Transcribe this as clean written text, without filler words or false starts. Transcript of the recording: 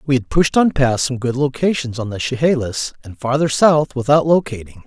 We had pushed on past some good locations on the Chehalis and farther south without locating.